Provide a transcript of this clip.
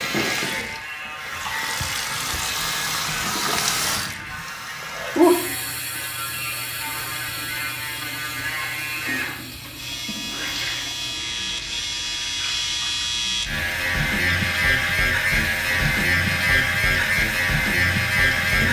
(no speech)